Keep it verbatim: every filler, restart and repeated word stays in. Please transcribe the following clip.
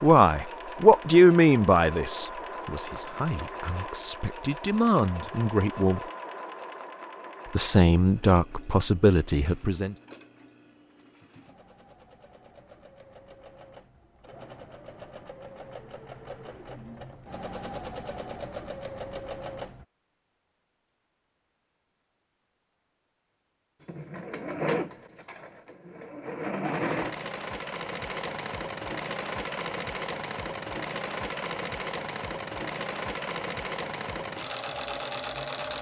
"Why, what do you mean by this?" was his highly unexpected demand in great warmth. The same dark possibility had presented